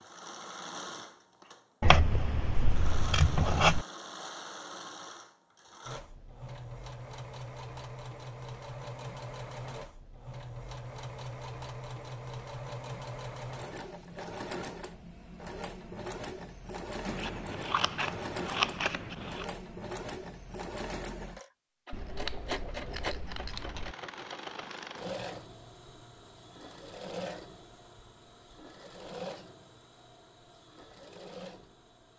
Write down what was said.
(no speech)